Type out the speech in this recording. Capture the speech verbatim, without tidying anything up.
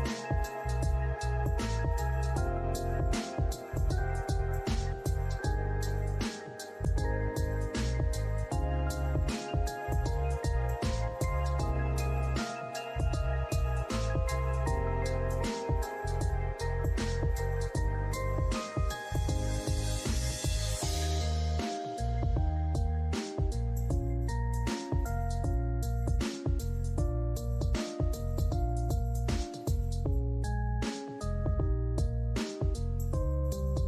(no speech)